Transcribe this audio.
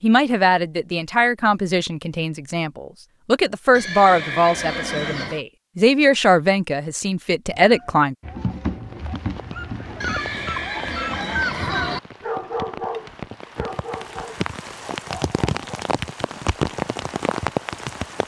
He might have added that the entire composition contains examples. Look at the first bar of the valse episode in the bass. Xavier Charvenka has seen fit to edit Klein.